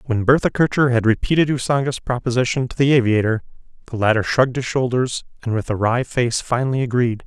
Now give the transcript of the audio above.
When Bertha Kircher had repeated Usanga's proposition to the aviator, the latter shrugged his shoulders and with a wry face finally agreed.